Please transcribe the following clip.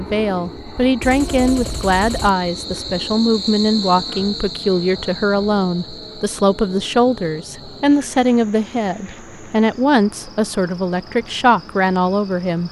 avail, but he drank in with glad eyes the special movement in walking peculiar to her alone, the slope of the shoulders, and the setting of the head, and at once a sort of electric shock ran all over him.